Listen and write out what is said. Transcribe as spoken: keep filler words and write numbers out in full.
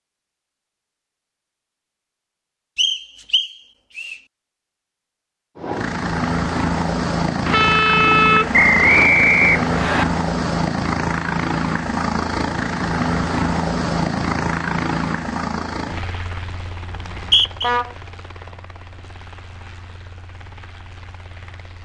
Bye.